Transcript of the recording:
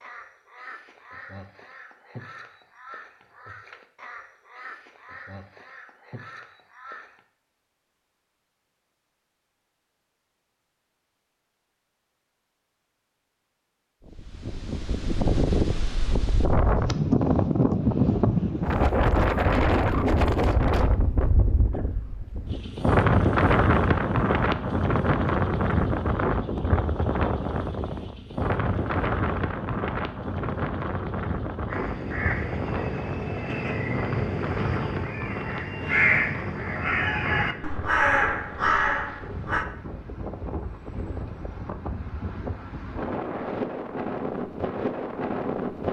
(no speech)